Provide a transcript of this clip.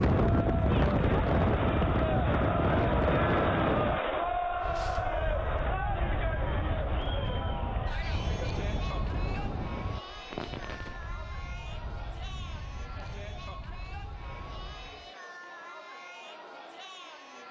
(no speech)